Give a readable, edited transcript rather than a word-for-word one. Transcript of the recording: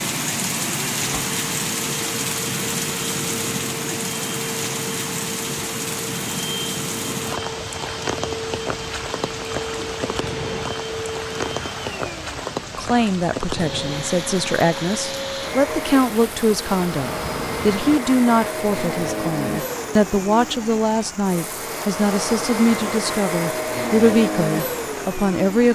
Claim that protection, said Sister Agnes. Let the Count look to his conduct, that he do not forfeit his claim, that the watch of the last night has not assisted me to discover Ludovico upon every